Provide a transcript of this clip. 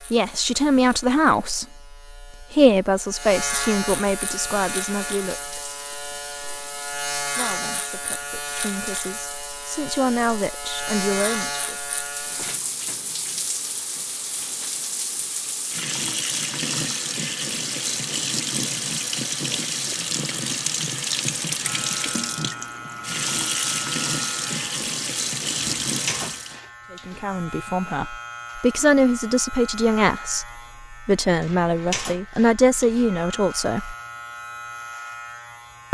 Yes, she turned me out of the house. Here, Basil's face assumed what may be described as an ugly look. Well then, said Cuthbert between kisses, since you are now rich, and your own mistress. Taking Caranby from her. Because I know he's a dissipated young ass, returned Mallow roughly, and I dare say you know it also.